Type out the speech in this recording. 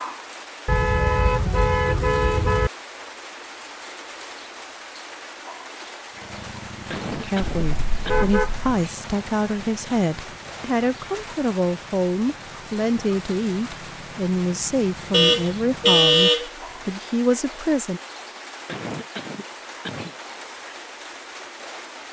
Carefully, with his eyes stuck out of his head, had a comfortable home, plenty to eat, and was safe from every harm. But he was a prisoner.